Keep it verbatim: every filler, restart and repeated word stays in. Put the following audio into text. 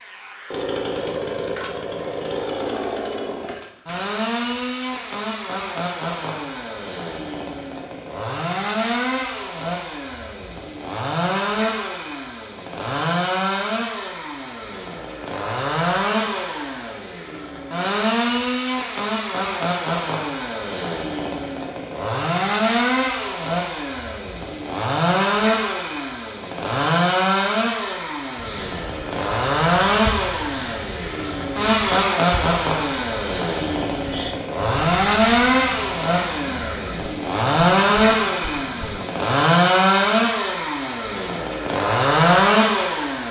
(no speech)